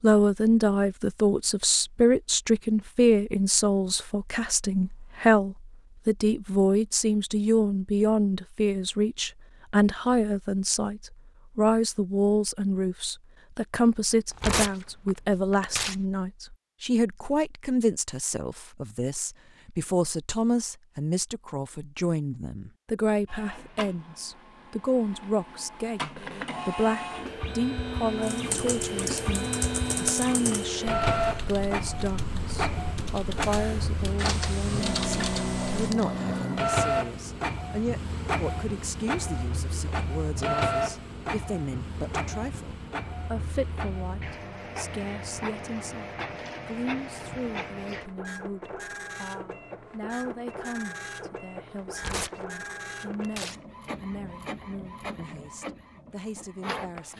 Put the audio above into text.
Lower than dive the thoughts of spirit-stricken fear in souls forecasting hell. The deep void seems to yawn beyond fear's reach, and higher than sight rise the walls and roofs that compass it about with everlasting night. She had quite convinced herself of this before Sir Thomas and Mr. Crawford joined them. The grey path ends. The gaunt rocks gape. The black, deep, hollow, tortuous heat, the soundless shape, glares darkness, are the fires of old long sea. He would not have them be serious, and yet what could excuse the use of such words and offers, if they meant but to trifle? A fitful light, scarce yet in sight, gleams through the opening wood. Ah, now they come to their hillside home, in merry mood. And haste, the haste of embarrassment.